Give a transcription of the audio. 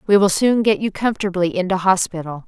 We will soon get you comfortably into hospital.